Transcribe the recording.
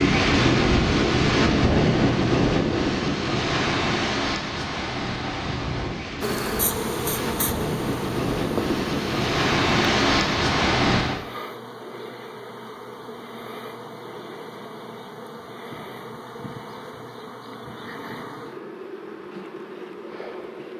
(no speech)